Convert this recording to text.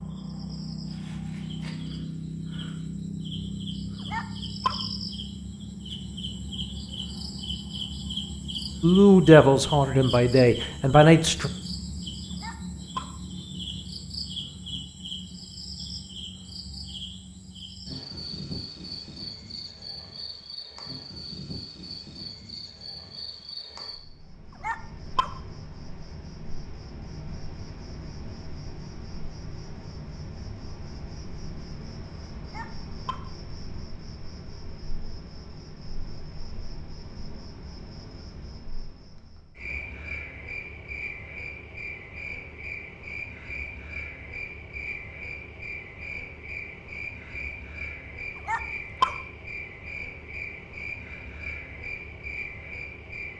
Blue devils haunted him by day, and by night